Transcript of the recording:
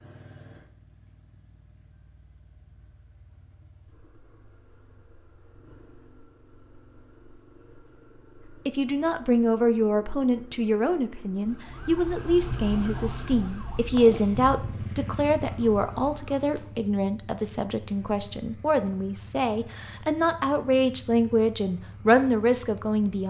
If you do not bring over your opponent to your own opinion, you will at least gain his esteem. If he is in doubt, declare that you are altogether ignorant of the subject in question, more than we say, and not outrage language and run the risk of going beyond